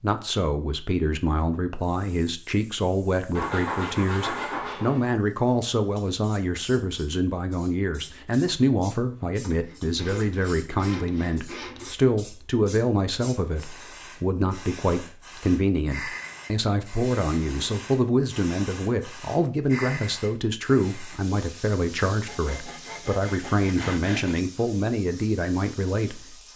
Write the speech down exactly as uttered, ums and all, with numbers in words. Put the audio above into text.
"Not so," was Peter's mild reply, his cheeks all wet with grateful tears. "No man recalls so well as I your services in bygone years, and this new offer, I admit, is very, very kindly meant. Still, to avail myself of it would not be quite convenient, as I've poured on you, so full of wisdom and of wit, all given gratis, though 'tis true I might have fairly charged for it. But I refrain from mentioning full many a deed I might relate,